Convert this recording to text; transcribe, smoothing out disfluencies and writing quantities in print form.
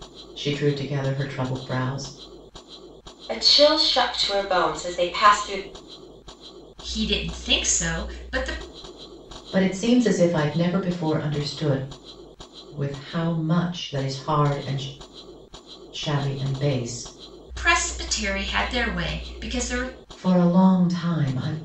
She drew together her troubled brows. A chill struck to her bones as they passed through. He didn't think so, but it seems as if I've never before understood with how much that is hard and shabby and base. Presbytery had their way, because for a long time